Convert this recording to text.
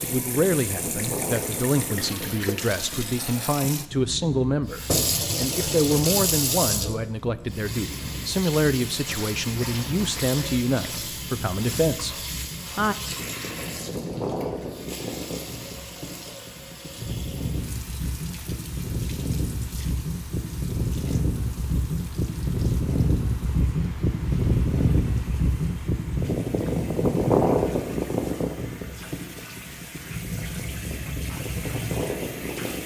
It would rarely happen that the delinquency to be redressed would be confined to a single member, and if there were more than one who had neglected their duty, similarity of situation would induce them to unite for common defense.